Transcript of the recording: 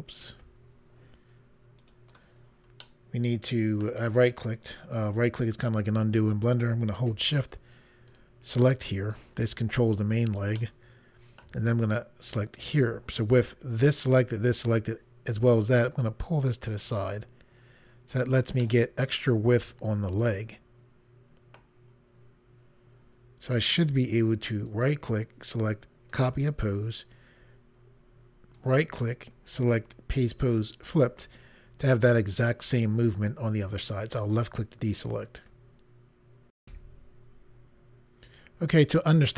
oops. We need to, I right-clicked. Right-click is kind of like an undo in Blender. I'm going to hold Shift, select here. This controls the main leg. And then I'm going to select here. So with this selected, as well as that, I'm going to pull this to the side. So that lets me get extra width on the leg. So I should be able to right-click, select copy a pose, right-click, select paste pose flipped to have that exact same movement on the other side. So I'll left-click to deselect. Okay, to understand